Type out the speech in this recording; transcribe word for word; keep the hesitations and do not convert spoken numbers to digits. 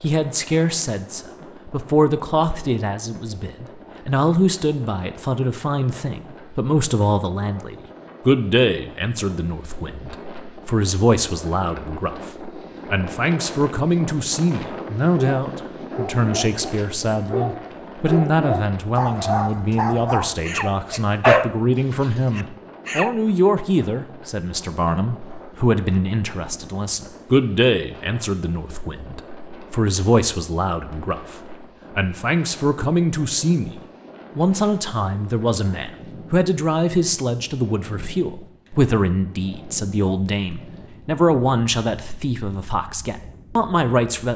He had scarce said so, before the cloth did as it was bid, and all who stood by it thought it a fine thing, but most of all the landlady. "Good day," answered the North Wind, for his voice was loud and gruff, "and thanks for coming to see me." "No doubt," returned Shakespeare sadly, "but in that event Wellington would be in the other stage box, and I'd get the greeting from him." "Or New York either," said Mister Barnum, who had been an interested listener. "Good day," answered the North Wind, for his voice was loud and gruff, "and thanks for coming to see me." Once on a time there was a man who had to drive his sledge to the wood for fuel. "Whither indeed," said the old dame, "never a one shall that thief of a fox get. I want my rights for that